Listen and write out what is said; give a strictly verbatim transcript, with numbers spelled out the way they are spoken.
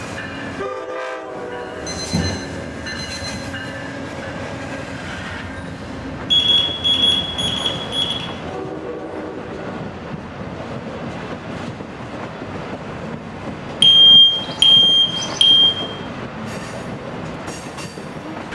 (no speech)